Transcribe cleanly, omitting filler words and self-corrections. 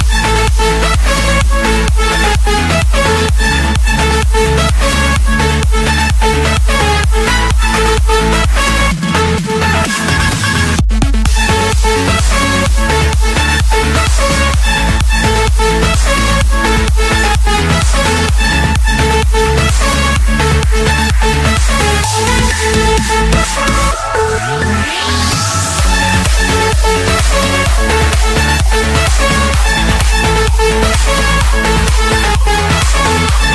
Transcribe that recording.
(no speech)